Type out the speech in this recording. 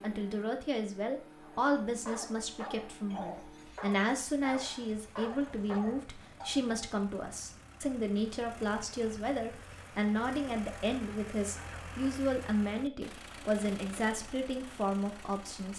until Dorothea is well, all business must be kept from her, and as soon as she is able to be moved, she must come to us." Seeing the nature of last year's weather and nodding at the end with his usual amenity was an exasperating form of obstinacy.